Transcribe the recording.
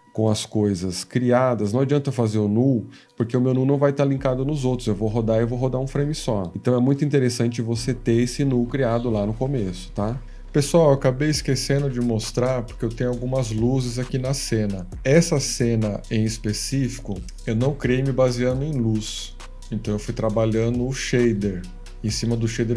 com as coisas criadas, não adianta fazer o null, porque o meu null não vai estar linkado nos outros, eu vou rodar um frame só. Então é muito interessante você ter esse null criado lá no começo, tá? Pessoal, eu acabei esquecendo de mostrar porque eu tenho algumas luzes aqui na cena. Essa cena em específico, eu não criei me baseando em luz, então eu fui trabalhando o shader. Em cima do shader